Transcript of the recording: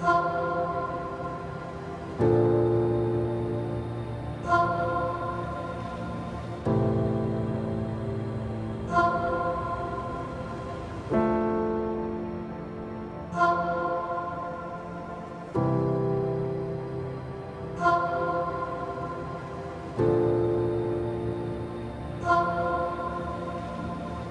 (no speech)